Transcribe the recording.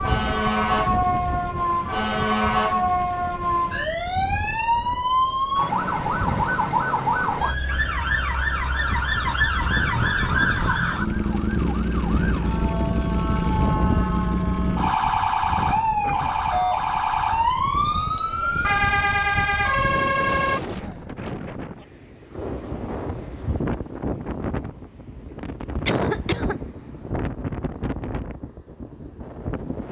(no speech)